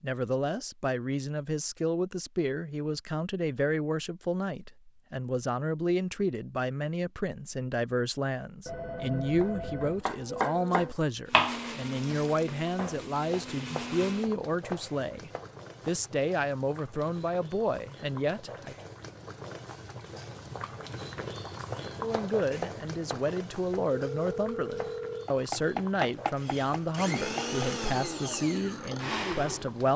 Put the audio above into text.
Nevertheless, by reason of his skill with the spear, he was counted a very worshipful knight, and was honorably entreated by many a prince in divers lands. "In you," he wrote, "is all my pleasure, and in your white hands it lies to heal me or to slay. This day I am overthrown by a boy, and yet doing good, and is wedded to a lord of Northumberland." So a certain knight from beyond the Humber, who had passed the sea in quest of wealth